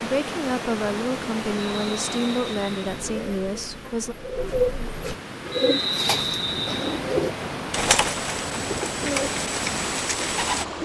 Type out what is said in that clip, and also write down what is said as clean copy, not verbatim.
Breaking up of our little company when the steamboat landed at St. Louis was like...